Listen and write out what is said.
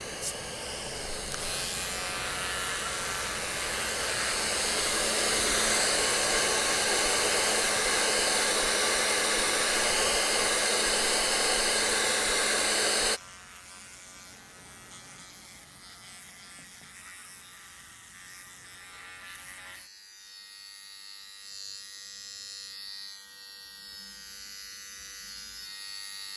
(no speech)